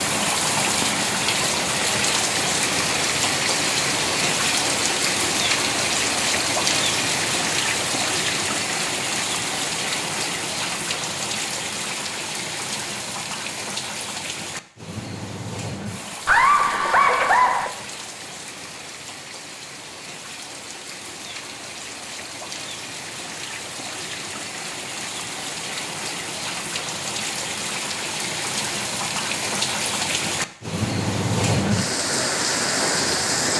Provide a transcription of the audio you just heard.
(no speech)